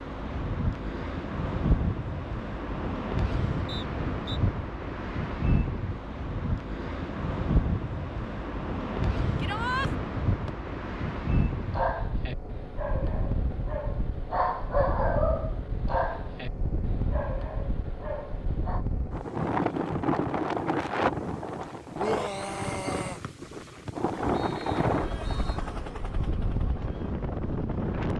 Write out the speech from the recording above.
(no speech)